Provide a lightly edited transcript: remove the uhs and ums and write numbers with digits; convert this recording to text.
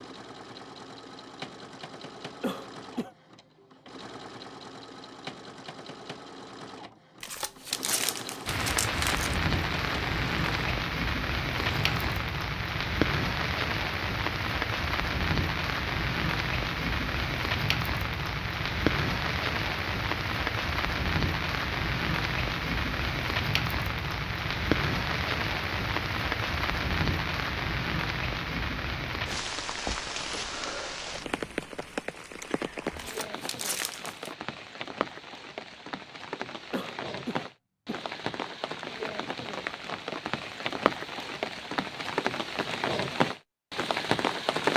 (no speech)